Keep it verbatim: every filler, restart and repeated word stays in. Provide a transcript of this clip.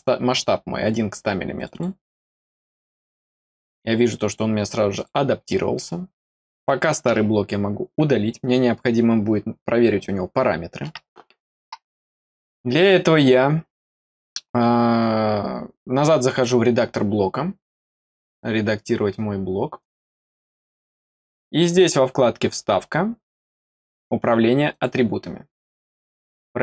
масштаб мой один к ста миллиметрам. Я вижу то, что он у меня сразу же адаптировался. Пока старый блок я могу удалить. Мне необходимо будет проверить у него параметры. Для этого я э, назад захожу в редактор блока. Редактировать мой блок. И здесь во вкладке «Вставка» управление атрибутами.